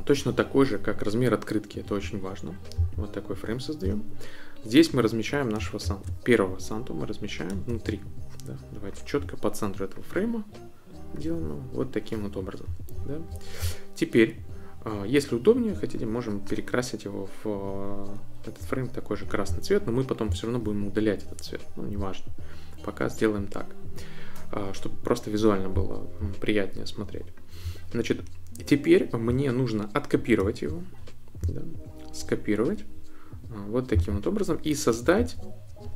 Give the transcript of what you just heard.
точно такой же, как размер открытки, это очень важно. Вот такой фрейм создаем. Здесь мы размещаем нашего Санту. Первого Санту мы размещаем внутри. Да? Давайте четко по центру этого фрейма делаем вот таким вот образом. Да? Теперь, если удобнее, хотите, можем перекрасить его в этот фрейм такой же красный цвет, но мы потом все равно будем удалять этот цвет, ну неважно. Пока сделаем так, чтобы просто визуально было приятнее смотреть. Значит, теперь мне нужно откопировать его, да, скопировать вот таким вот образом и создать